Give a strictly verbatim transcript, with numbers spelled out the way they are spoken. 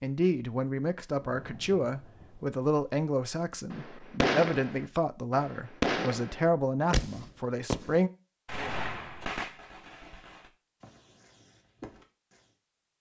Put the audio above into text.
Indeed, when we mixed up our Quichua with a little Anglo-Saxon, they evidently thought the latter was a terrible anathema, for they sprang